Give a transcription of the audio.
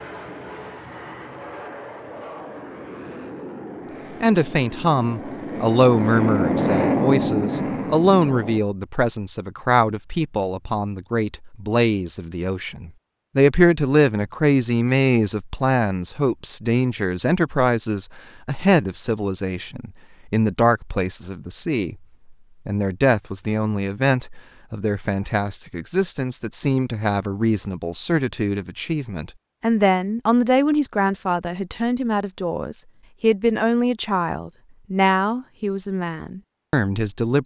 And a faint hum, a low murmur of sad voices, alone revealed the presence of a crowd of people upon the great blaze of the ocean. They appeared to live in a crazy maze of plans, hopes, dangers, enterprises ahead of civilization, in the dark places of the sea, and their death was the only event of their fantastic existence that seemed to have a reasonable certitude of achievement. And then, on the day when his grandfather had turned him out of doors, he had been only a child. Now he was a man. His deliberate